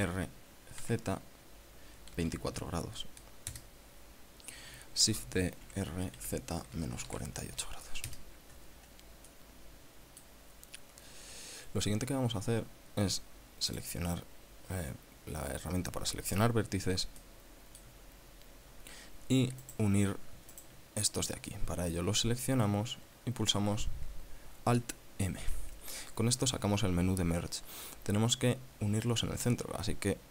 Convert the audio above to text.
RZ 24 grados. Shift RZ menos 48 grados. Lo siguiente que vamos a hacer es seleccionar la herramienta para seleccionar vértices y unir estos de aquí. Para ello los seleccionamos y pulsamos Alt M. Con esto sacamos el menú de Merge. Tenemos que unirlos en el centro, así que